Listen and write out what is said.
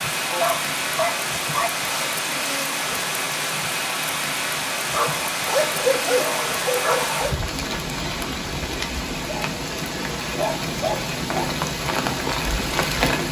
(no speech)